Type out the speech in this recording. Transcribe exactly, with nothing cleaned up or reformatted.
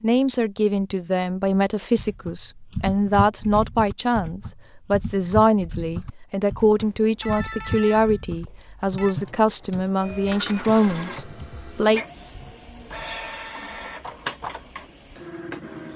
Names are given to them by Metaphysicus, and that not by chance, but designedly, and according to each one's peculiarity, as was the custom among the ancient Romans. Plate